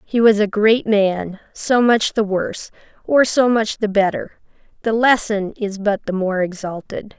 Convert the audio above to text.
He was a great man, so much the worse, or so much the better. The lesson is but the more exalted.